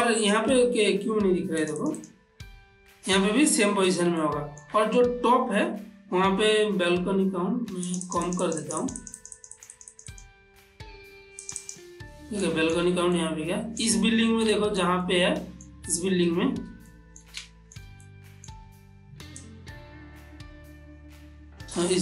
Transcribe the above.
यहाँ पे क्यों नहीं दिख रहा है, देखो यहाँ पे भी सेम पोजीशन में होगा। और जो टॉप है वहाँ पे बैल्कनी काउंट मैं कम कर देता हूँ, ठीक है। बैल्कनी काउंट यहाँ पे क्या, इस बिल्डिंग में देखो जहाँ पे है, इस बिल्डिंग में